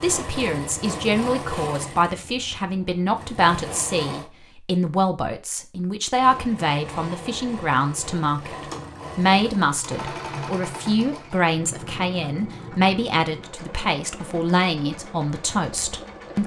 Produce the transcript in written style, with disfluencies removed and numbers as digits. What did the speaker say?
This appearance is generally caused by the fish having been knocked about at sea in the wellboats in which they are conveyed from the fishing grounds to market. Made mustard or a few grains of cayenne may be added to the paste before laying it on the toast.